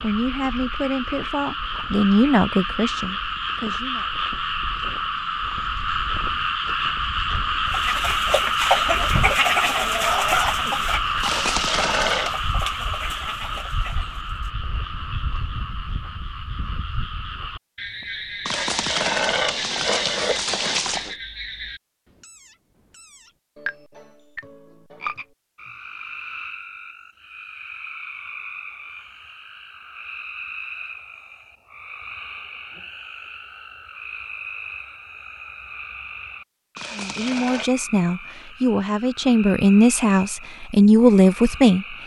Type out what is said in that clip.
When you have me put in pitfall, then you're not a good Christian. Because you're not. Any more just now, you will have a chamber in this house, and you will live with me.